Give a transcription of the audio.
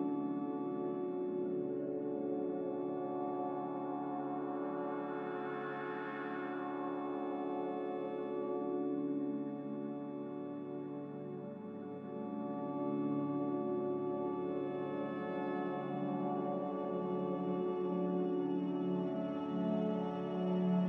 (no speech)